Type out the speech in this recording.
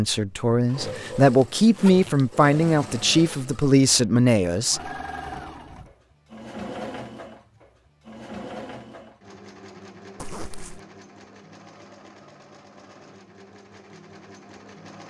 answered Torres, that will keep me from finding out the chief of the police at Manaus.